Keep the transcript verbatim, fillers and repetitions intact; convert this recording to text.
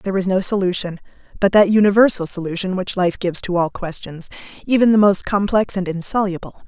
there is no solution, but that universal solution which life gives to all questions, even the most complex and insoluble.